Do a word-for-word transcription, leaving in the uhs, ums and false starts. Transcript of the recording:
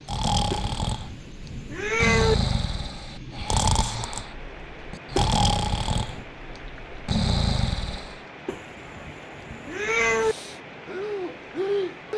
(no speech)